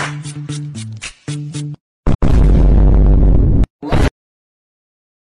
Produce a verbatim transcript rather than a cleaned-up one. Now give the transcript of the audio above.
(no speech)